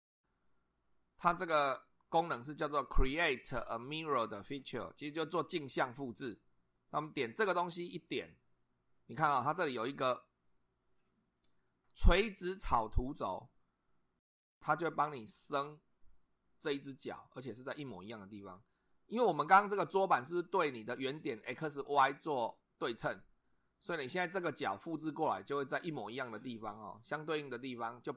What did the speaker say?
它这个功能是叫做 Create a Mirror 的 feature， 其实就做镜像复制。那我们点这个东西一点，你看它这里有一个垂直草图轴，它就会帮你升这一只脚，而且是在一模一样的地方。因为我们刚刚这个桌板是不是对你的原点 XY 做对称，所以你现在这个角复制过来就会在一模一样的地方相对应的地方就